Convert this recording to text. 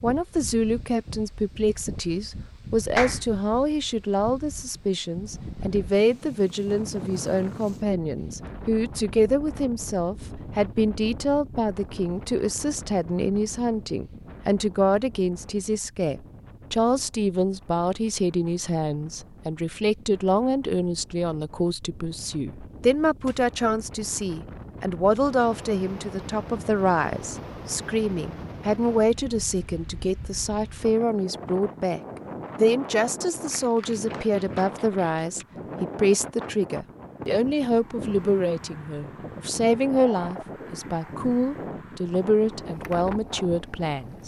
One of the Zulu captain's perplexities was as to how he should lull the suspicions and evade the vigilance of his own companions, who, together with himself, had been detailed by the king to assist Hadden in his hunting, and to guard against his escape. Charles Stevens bowed his head in his hands, and reflected long and earnestly on the course to pursue. Then Maputa chanced to see, and waddled after him to the top of the rise, screaming. Hadden waited a second to get the sight fair on his broad back. Then, just as the soldiers appeared above the rise, he pressed the trigger. The only hope of liberating her, of saving her life, is by cool, deliberate and well-matured plans.